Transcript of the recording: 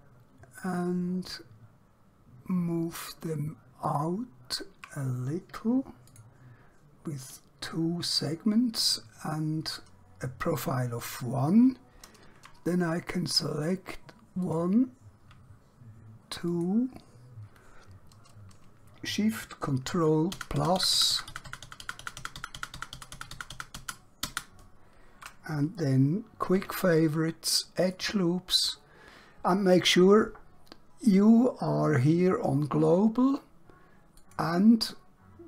and move them out a little with 2 segments and a profile of 1. Then I can select 1, 2, Shift Control plus, and then quick favorites, edge loops, and make sure you are here on global and